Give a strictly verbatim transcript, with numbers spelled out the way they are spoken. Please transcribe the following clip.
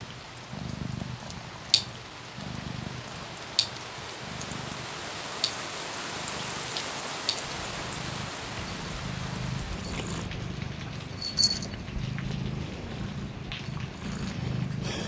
(no speech)